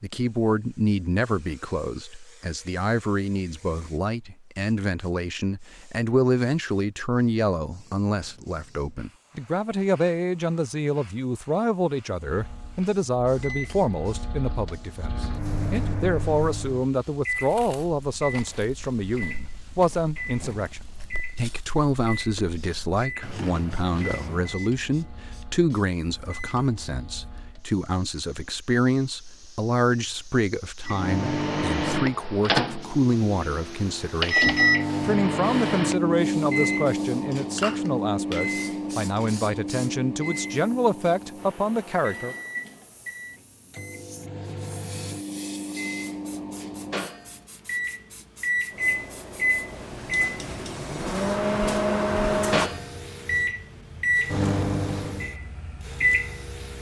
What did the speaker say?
The keyboard need never be closed, as the ivory needs both light and ventilation and will eventually turn yellow unless left open. The gravity of age and the zeal of youth rivaled each other in the desire to be foremost in the public defense. It therefore assumed that the withdrawal of the southern states from the Union was an insurrection. Take 12 ounces of dislike, 1 pound of resolution, 2 grains of common sense, 2 ounces of experience, a large sprig of thyme, and 3 quarts of cooling water of consideration. Turning from the consideration of this question in its sectional aspects, I now invite attention to its general effect upon the character.